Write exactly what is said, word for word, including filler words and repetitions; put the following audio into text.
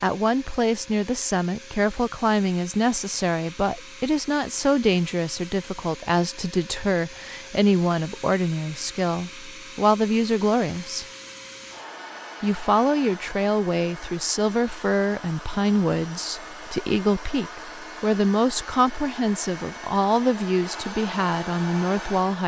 At one place near the summit careful climbing is necessary, but it is not so dangerous or difficult as to deter any one of ordinary skill, while the views are glorious. You follow your trail way through silver fir and pine woods to Eagle Peak, where the most comprehensive of all the views to be had on the North Wall